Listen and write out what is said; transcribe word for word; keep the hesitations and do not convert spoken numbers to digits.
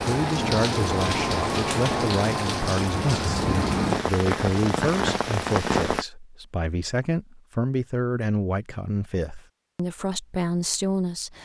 Billy discharged his last shot, which left the right in the party's wins. Billy Kalu first and fourth place, Spivey second, Fernby third, and White Cotton fifth. In the frost-bound stillness,